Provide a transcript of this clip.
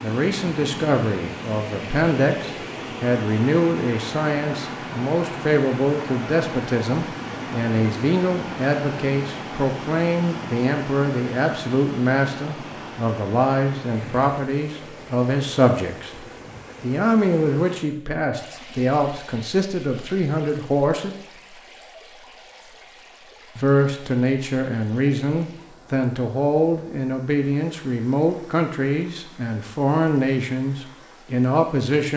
The recent discovery of the Pandects had renewed a science most favorable to despotism, and his venal advocates proclaimed the emperor the absolute master of the lives and properties of his subjects. The army with which he passed the Alps consisted of 300 horse, averse to nature and reason, than to hold in obedience remote countries and foreign nations in opposition